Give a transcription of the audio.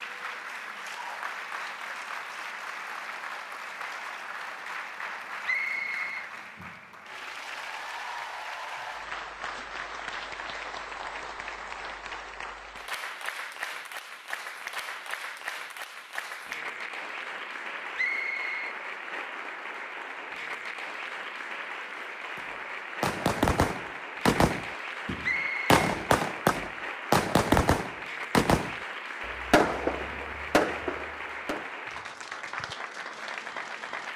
(no speech)